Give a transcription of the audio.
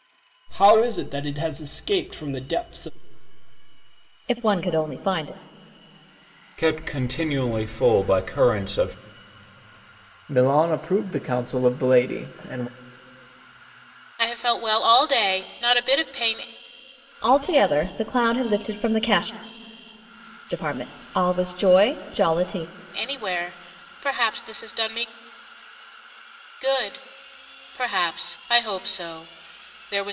How is it that it has escaped from the depths of... If one could only find it. Kept continually full by currents of... Milon approved the counsel of the lady, and... I have felt well all day, not a bit of pain. Altogether, the cloud had lifted from the cash department. All was joy, jollity. Anywhere. Perhaps this has done me good. Perhaps. I hope so. There was